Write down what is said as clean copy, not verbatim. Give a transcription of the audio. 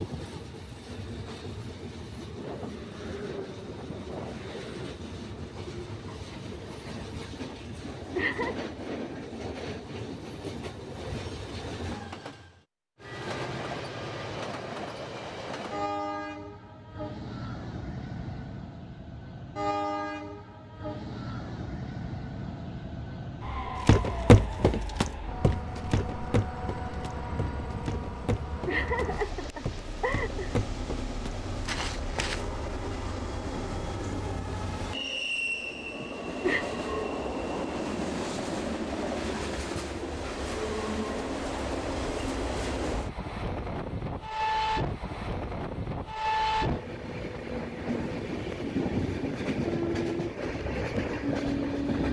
(no speech)